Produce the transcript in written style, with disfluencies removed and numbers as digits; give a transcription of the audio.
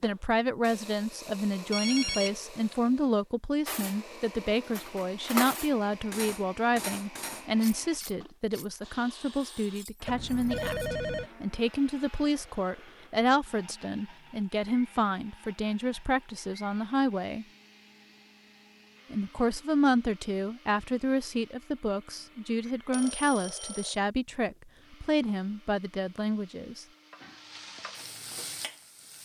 Then a private residence of an adjoining place informed the local policeman that the baker's boy should not be allowed to read while driving, and insisted that it was the constable's duty to catch him in the act and take him to the police court at Alfredston and get him fined for dangerous practices on the highway. In the course of a month or two after the receipt of the books, Jude had grown callous to the shabby trick played him by the dead languages.